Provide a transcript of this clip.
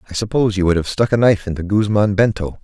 I suppose you would have stuck a knife into Guzman Bento.